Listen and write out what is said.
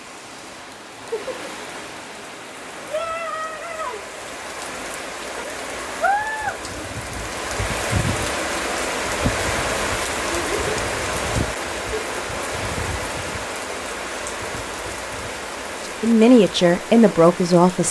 In miniature, in the Broke is Off